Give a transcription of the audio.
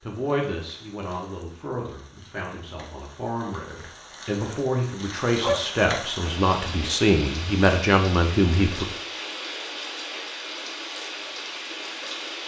To avoid this, he went on a little further and found himself on a farm road. And before he could retrace his steps so as not to be seen, he met a gentleman whom he